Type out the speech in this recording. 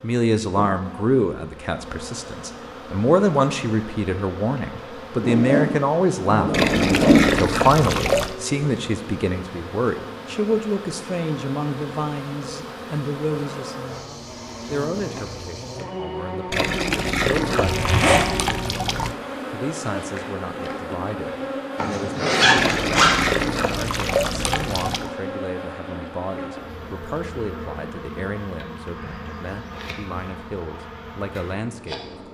Amelia's alarm grew at the cat's persistence, and more than once she repeated her warning. But the American always laughed until finally, seeing that she's beginning to be worried, she would look strange among the vines and the roses. There are other interpretations of Homer in the poem. These sciences were not yet divided, and there was no same laws which regulated the heavenly bodies were partially applied to the erring limbs of man, a line of hills, like a landscape